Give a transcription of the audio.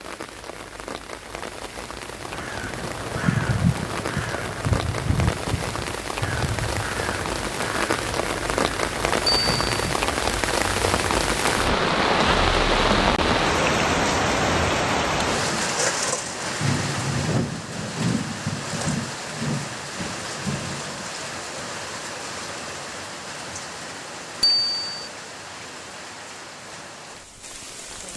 (no speech)